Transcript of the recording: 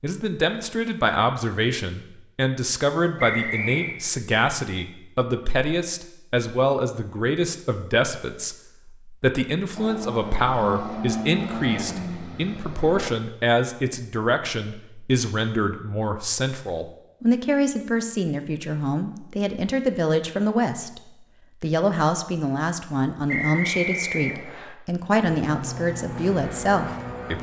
It has been demonstrated by observation, and discovered by the innate sagacity of the pettiest as well as the greatest of despots, that the influence of a power is increased in proportion as its direction is rendered more central. When the Careys had first seen their future home, they had entered the village from the west, the yellow house being the last one on the elm-shaded street, and quite on the outskirts of Beulah itself.